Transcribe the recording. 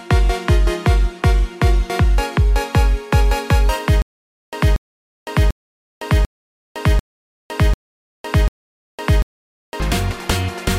(no speech)